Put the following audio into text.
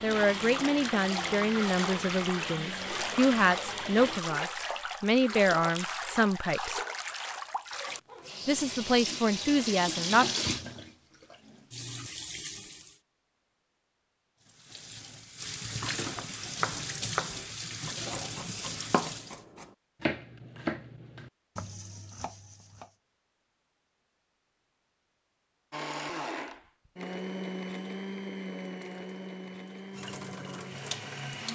There were a great many guns bearing the numbers of the legions, few hats, no cravats, many bare arms, some pikes. This is the place for enthusiasm, not